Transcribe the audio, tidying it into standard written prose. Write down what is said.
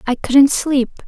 I couldn't sleep.